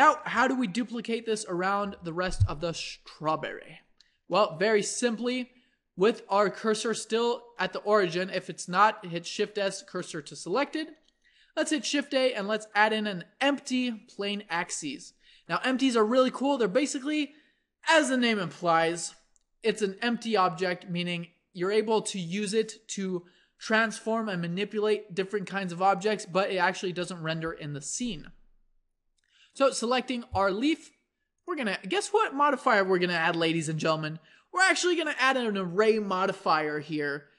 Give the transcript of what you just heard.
Now, how do we duplicate this around the rest of the strawberry? Well, very simply, with our cursor still at the origin, if it's not, hit Shift S, cursor to selected. Let's hit Shift A and let's add in an empty plane axes. Now, empties are really cool. They're basically, as the name implies, it's an empty object, meaning you're able to use it to transform and manipulate different kinds of objects, but it actually doesn't render in the scene. So selecting our leaf, we're gonna, guess what modifier we're gonna add, ladies and gentlemen? We're actually gonna add an array modifier here